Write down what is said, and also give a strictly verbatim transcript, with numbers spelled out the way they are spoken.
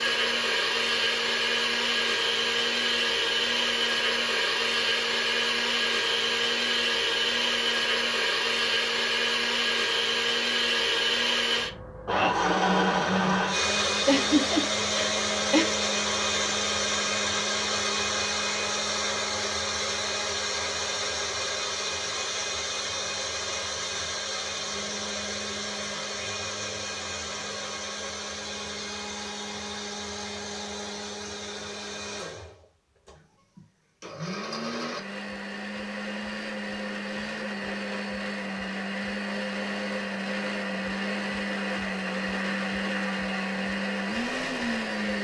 (no speech)